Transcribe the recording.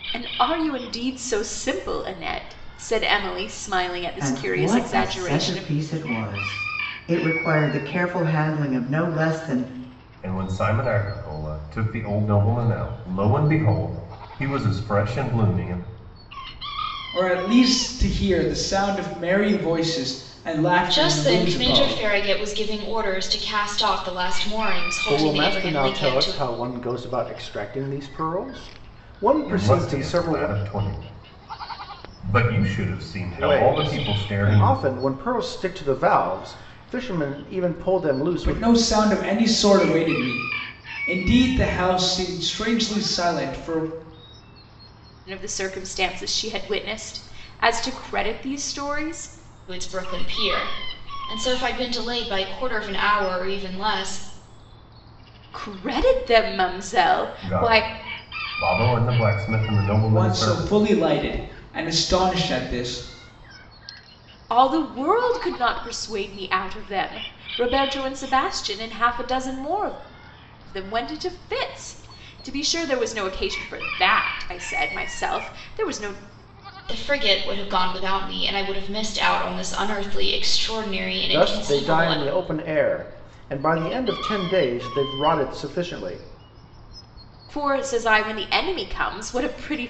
"And are you indeed so simple, Annette?" said Emily, smiling at this curious exaggeration. What a centerpiece it was. It required the careful handling of no less than... And when Simon Agricola took the old nobleman out, lo and behold, he was as fresh and blooming. Or at least to hear the sound of merry voices and laughter. Just then, Commander Farragut was giving orders to cast off the last moorings holding the Abraham Lincoln to... Will Matthew now tell us how one goes about extracting these pearls? One proceeds in several ways. But you should have seen how all the people stared. And often, when pearls stick to the valves, fishermen even pull them loose. But no sound of any sort awaited me. Indeed, the house seemed strangely silent for... of the circumstances she had witnessed. As to credit these stories to its Brooklyn pier. And so if I'd been delayed by a quarter of an hour or even less... Credit them, mademoiselle? Why... Babo and the blacksmith and the nobleman... One so fully lighted and astonished at this. All the world could not persuade me out of them. Roberto and Sebastian and half a dozen more of them went into fits. To be sure, there was no occasion for that, I said myself. There was no... The frigate would have gone without me, and I would have missed out on this unearthly, extraordinary, and inconceivable... Thus they die in the open air, and by the end of 10 days they've rotted sufficiently. For, says I, when the enemy comes, what a pretty